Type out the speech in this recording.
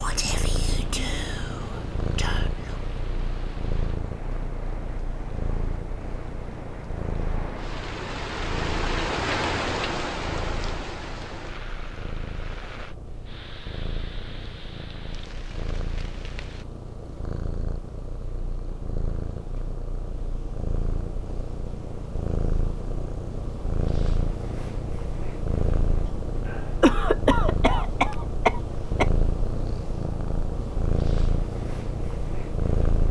Whatever you do, don't look.